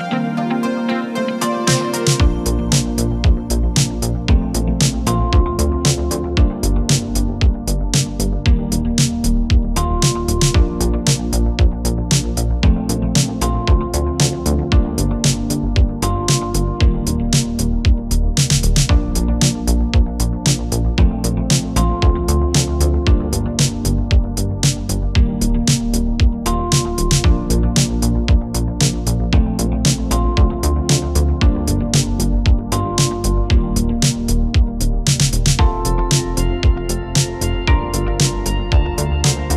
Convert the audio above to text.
(no speech)